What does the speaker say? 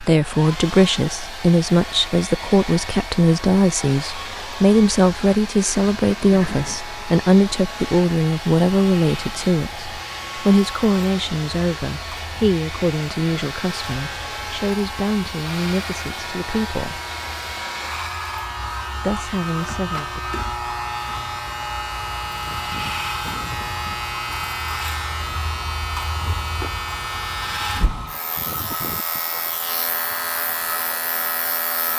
Therefore Dubricius, inasmuch as the court was kept in his diocese, made himself ready to celebrate the office, and undertook the ordering of whatever related to it. When his coronation was over, he, according to usual custom, showed his bounty and munificence to the people. Thus having settled